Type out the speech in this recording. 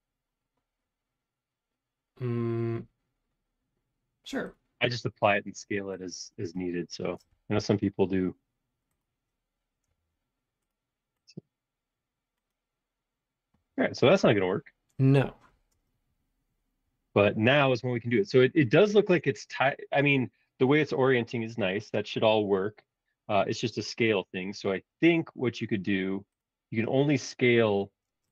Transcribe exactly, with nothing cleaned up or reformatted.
Mm, sure. I just apply it and scale it as, as needed. So I know some people do. All right, so that's not going to work. No. But now is when we can do it. So it, it does look like it's tight. I mean, the way it's orienting is nice. That should all work. Uh, it's just a scale thing. So I think what you could do, you can only scale